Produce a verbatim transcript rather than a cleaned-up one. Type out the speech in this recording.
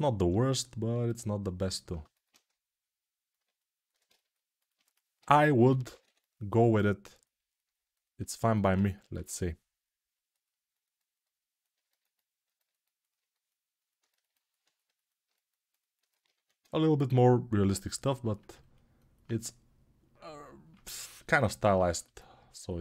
Not the worst, but it's not the best too. I would go with it. It's fine by me, let's say. A little bit more realistic stuff, but it's uh, kind of stylized, so